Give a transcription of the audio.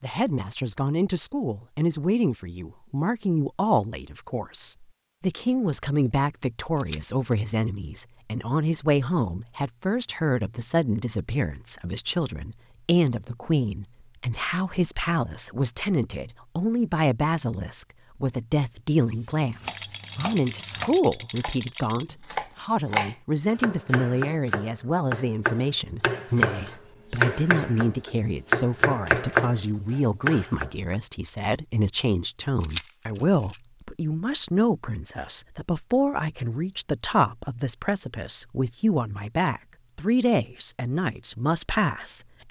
The headmaster's gone into school and is waiting for you, marking you all late, of course." The king was coming back victorious over his enemies, and on his way home had first heard of the sudden disappearance of his children and of the queen, and how his palace was tenanted only by a basilisk with a death-dealing glance. "Gone into school," repeated Gaunt, haughtily, resenting the familiarity as well as the information. "Nay, but I did not mean to carry it so far as to cause you real grief, my dearest," he said, in a changed tone. "I will. But you must know, princess, that before I can reach the top of this precipice with you on my back, 3 days and nights must pass,